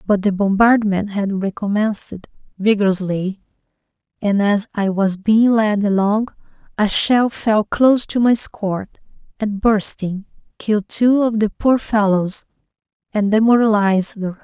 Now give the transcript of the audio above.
but the bombardment had recommenced vigorously, and as I was being led along, a shell fell close to my escort, and bursting, killed 2 of the poor fellows and demoralized the